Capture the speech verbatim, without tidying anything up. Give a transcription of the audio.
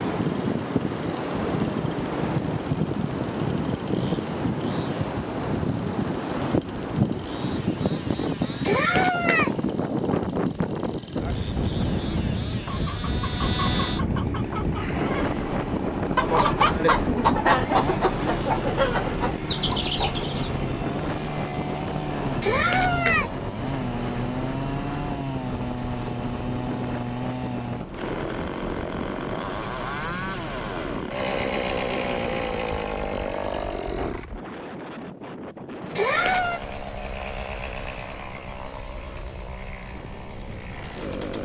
(no speech)